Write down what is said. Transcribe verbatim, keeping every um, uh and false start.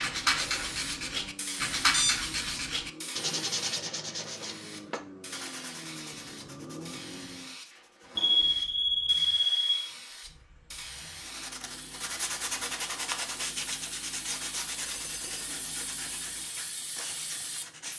(no speech)